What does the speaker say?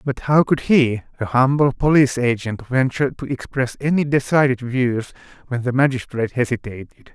But how could he, a humble police agent, venture to express any decided views when the magistrate hesitated?